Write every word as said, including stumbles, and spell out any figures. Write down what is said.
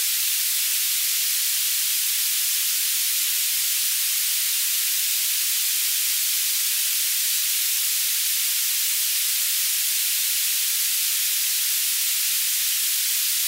(no speech)